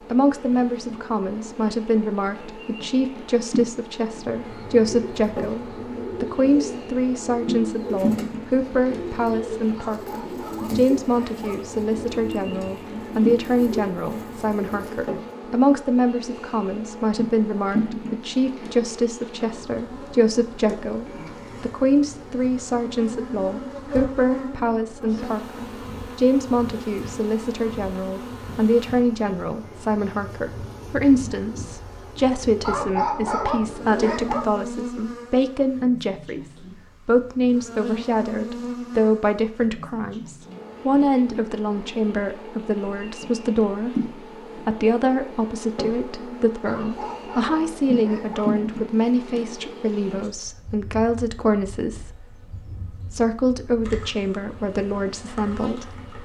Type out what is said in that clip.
Amongst the members of Commons might have been remarked the Chief Justice of Chester, Joseph Jekyll, the Queen's 3 Sergeants at Law, Hooper, Pallas and Parker, James Montague, Solicitor General, and the Attorney General, Simon Harker. Amongst the members of Commons might have been remarked the Chief Justice of Chester, Joseph Jekyll, the Queen's 3 Sergeants at Law, Hooper, Pallas and Parker, James Montague, Solicitor General, and the Attorney General, Simon Harker. For instance, Jesuitism is a piece added to Catholicism. Bacon and Jeffreys, both names overshadowed, though by different crimes. One end of the long chamber of the Lords was the door, at the other, opposite to it, the throne. A high ceiling adorned with many-faced relievos and gilded cornices circled over the chamber where the Lords assembled.